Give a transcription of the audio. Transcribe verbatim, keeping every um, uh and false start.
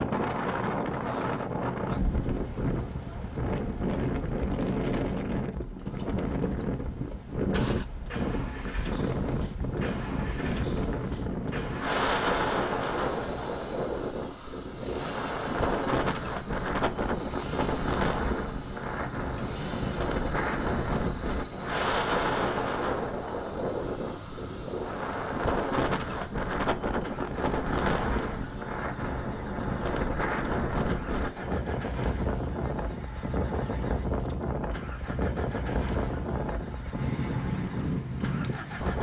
(no speech)